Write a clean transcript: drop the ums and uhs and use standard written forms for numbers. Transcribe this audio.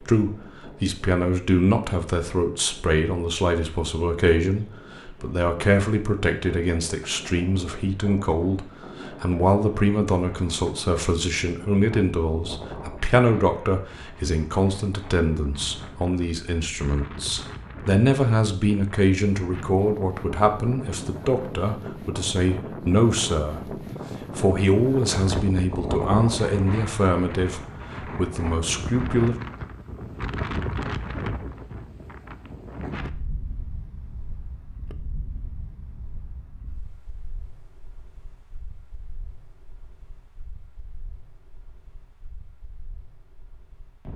True, these pianos do not have their throats sprayed on the slightest possible occasion, but they are carefully protected against extremes of heat and cold, and while the prima donna consults her physician only at intervals, a piano doctor is in constant attendance on these instruments. There never has been occasion to record what would happen if the doctor were to say, "No, sir," for he always has been able to answer in the affirmative with the most scrupulous